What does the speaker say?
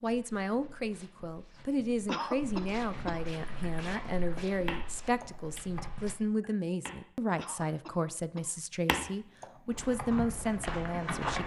"Why, it's my old crazy quilt." "But it isn't crazy now," cried Aunt Hannah, and her very spectacles seemed to glisten with amazement. "The right side, of course," said Mrs. Tracy, which was the most sensible answer she